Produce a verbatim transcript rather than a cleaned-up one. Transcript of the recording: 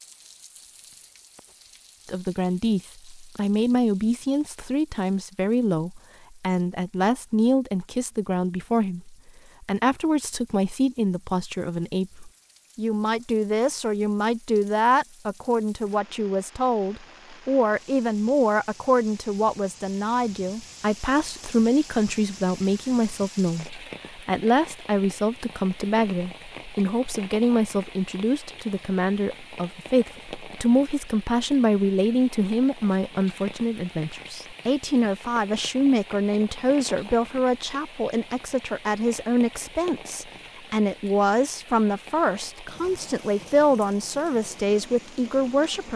of the grandees, I made my obeisance three times very low, and at last kneeled and kissed the ground before him, and afterwards took my seat in the posture of an ape. You might do this or you might do that, according to what you was told, or even more according to what was denied you. I passed through many countries without making myself known. At last I resolved to come to Baghdad, in hopes of getting myself introduced to the commander of the faithful, to move his compassion by relating to him my unfortunate adventures. eighteen oh five, a shoemaker named Tozer built her a chapel in Exeter at his own expense, and it was, from the first, constantly filled on service days with eager worshippers.